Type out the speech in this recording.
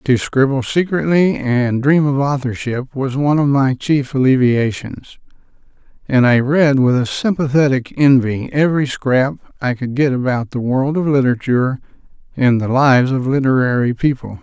To scribble secretly and dream of authorship was one of my chief alleviations, and I read with a sympathetic envy every scrap I could get about the world of literature and the lives of literary people.